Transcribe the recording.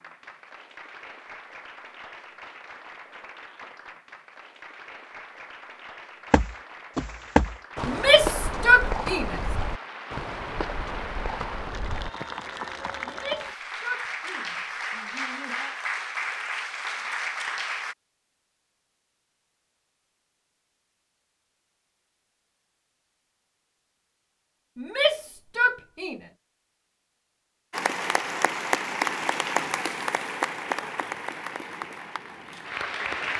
Mr. Penis. Mr. Penis.